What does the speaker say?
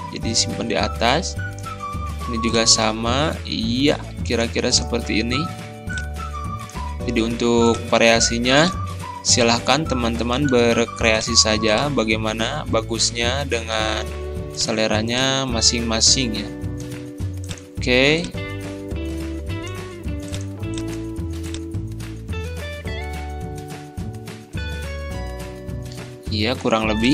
jadi simpan di atas. Ini juga sama, iya kira-kira seperti ini. Jadi untuk variasinya silahkan teman-teman berkreasi saja bagaimana bagusnya dengan seleranya masing-masing ya. Oke. Iya kurang lebih